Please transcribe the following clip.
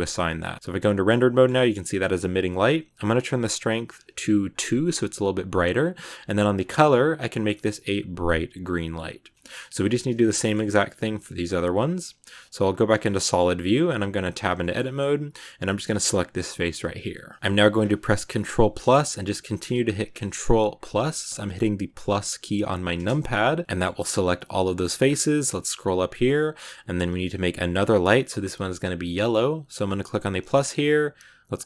assign that. So if I go into rendered mode now, you can see that as emitting light. I'm going to turn the strength to 2 so it's a little bit brighter. And then on the color, I can make this a bright green light. So we just need to do the same exact thing for these other ones. So I'll go back into solid view and I'm going to tab into edit mode and I'm just going to select this face right here. I'm now going to press Ctrl+ and just continue to hit Ctrl+. I'm hitting the plus key on my numpad and that will select all of those faces. Let's scroll up here and then we need to make another light. So this one is going to be yellow. So I'm going to click on the plus here. Let's